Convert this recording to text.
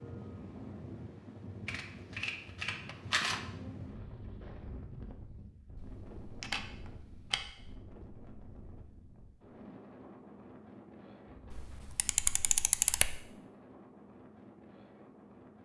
(no speech)